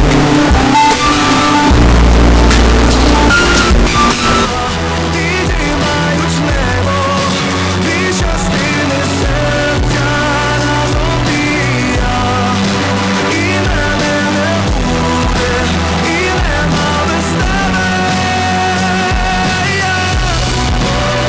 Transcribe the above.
(no speech)